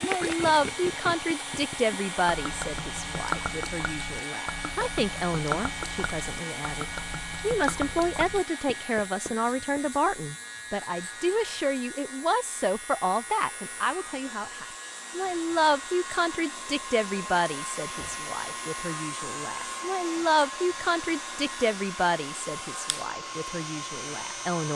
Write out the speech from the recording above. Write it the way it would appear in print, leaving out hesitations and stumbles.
Oh, love, you contradict everybody, said his wife with her usual laugh. I think, Eleanor, she presently added, we must employ Edla to take care of us in our return to Barton. But I do assure you it was so for all that, and I will tell you how it happened. My love, you contradict everybody, said his wife with her usual laugh. My love, you contradict everybody, said his wife with her usual laugh. Eleanor